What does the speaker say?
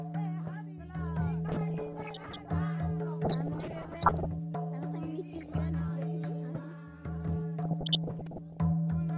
(no speech)